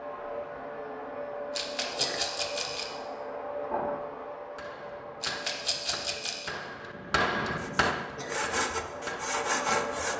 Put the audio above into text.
(no speech)